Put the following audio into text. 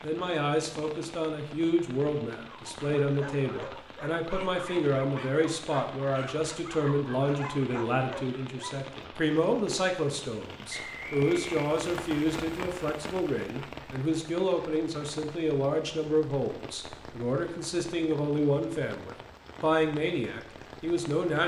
Then my eyes focused on a huge world map displayed on the table, and I put my finger on the very spot where our just determined longitude and latitude intersected. Primo, the cyclostomes, whose jaws are fused into a flexible ring, and whose gill openings are simply a large number of holes, an order consisting of only one family. Plying maniac, he was no natural